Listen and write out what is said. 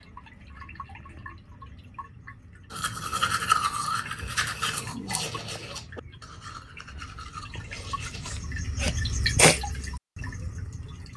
(no speech)